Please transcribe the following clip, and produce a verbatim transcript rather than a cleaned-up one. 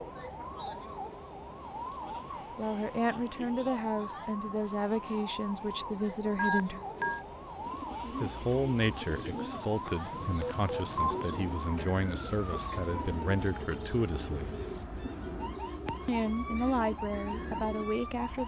while her aunt returned to the house and to those avocations which the visitor had interrupted. His whole nature exulted in the consciousness that he was enjoying a service that had been rendered gratuitously. In the library, about a week after